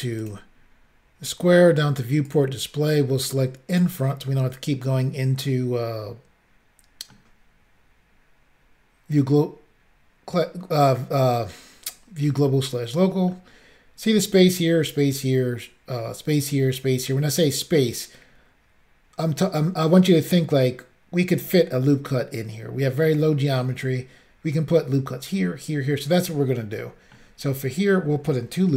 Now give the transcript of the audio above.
to the square, down to viewport display. We'll select in front so we don't have to keep going into view global/local. See the space here, space here, space here, space here. When I say space, I want you to think like we could fit a loop cut in here. We have very low geometry. We can put loop cuts here, here, here. So that's what we're going to do. So for here, we'll put in 2 loop